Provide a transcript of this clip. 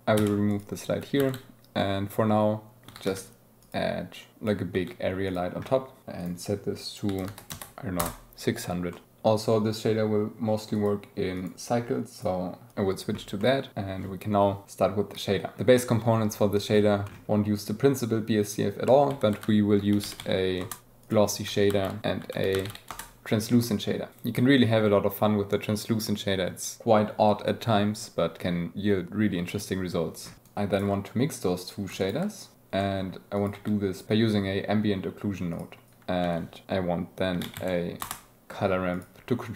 I will remove the slide here, and for now just add like a big area light on top and set this to, I don't know, 600. Also, this shader will mostly work in cycles, so I would switch to that, and we can now start with the shader. The base components for the shader won't use the principal BSCF at all, but we will use a glossy shader and a translucent shader. You can really have a lot of fun with the translucent shader. It's quite odd at times, but can yield really interesting results. I then want to mix those two shaders, and I want to do this by using an ambient occlusion node. And I want then a color ramp to